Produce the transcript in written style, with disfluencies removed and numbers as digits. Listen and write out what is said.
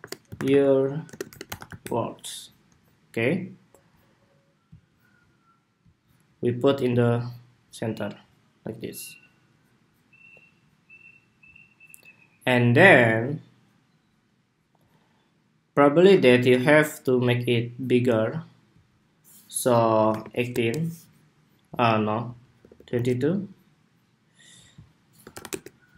your words. Okay, we put in the center like this, and then probably that you have to make it bigger, so 18 no 22